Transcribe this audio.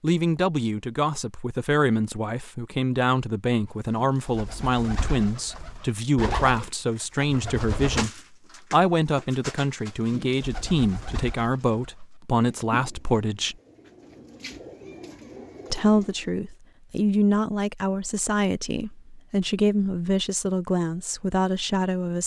leaving W to gossip with the ferryman's wife, who came down to the bank with an armful of smiling twins to view a craft so strange to her vision. I went up into the country to engage a team to take our boat upon its last portage. Tell the truth, that you do not like our society. And she gave him a vicious little glance, without a shadow of a